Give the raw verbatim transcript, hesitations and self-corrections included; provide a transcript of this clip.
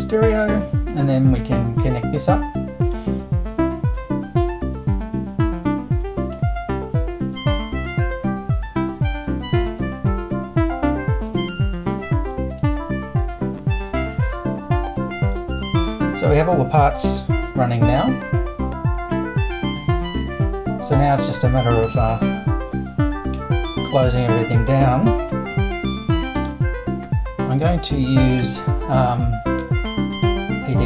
stereo, and then we can connect this up. So we have all the parts running now. So now it's just a matter of uh, closing everything down. I'm going to use um,